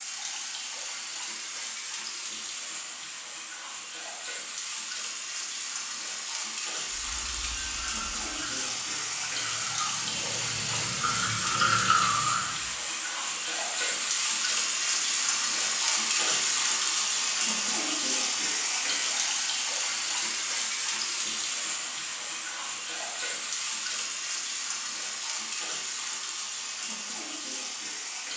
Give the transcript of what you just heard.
(no speech)